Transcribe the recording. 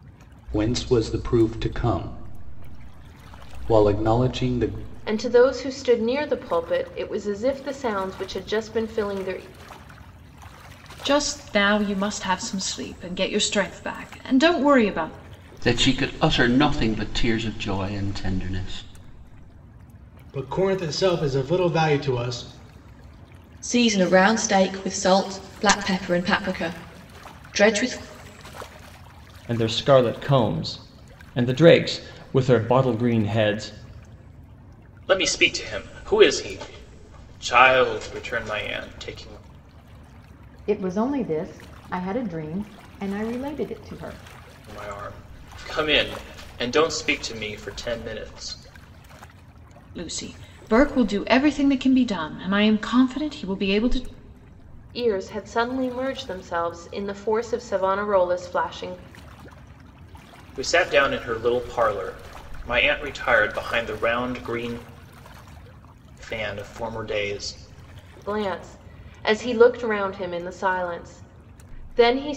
Whence was the proof to come? While acknowledging the... And to those who stood near the pulpit, it was as if the sounds which had just been filling their... Just now you must have some sleep and get your strength back, and don't worry about it. That she could utter nothing but tears of joy and tenderness. But Corinth itself is of little value to us. Season a round steak with salt, black pepper and paprika. Dredge with... And their scarlet combs, and the drakes with their bottle green heads. Let me speak to him. Who is he? Child, returned my aunt, taking... It was only this. I had a dream, and I related it to her. My arm. Come in, and don't speak to me for 10 minutes. Lucy, Burke will do everything that can be done, and I am confident he will be able to... Ears had suddenly merged themselves in the force of Savonarola's flashing. We sat down in her little parlor. My aunt retired behind the round green fan of former days. Glance, as he looked around him in the silence. Then he